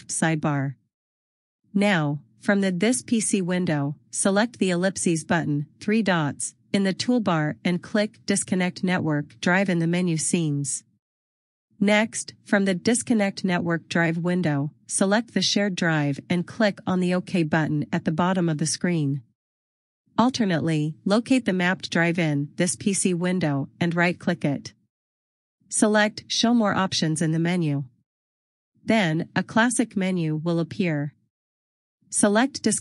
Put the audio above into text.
sidebar. Now, from the This PC window, select the ellipses button, 3 dots, in the toolbar and click Disconnect Network Drive in the menu scenes. Next, from the Disconnect Network Drive window, select the shared drive and click on the OK button at the bottom of the screen. Alternately, locate the mapped drive in This PC window and right-click it. Select Show More Options in the menu. Then, a classic menu will appear. Select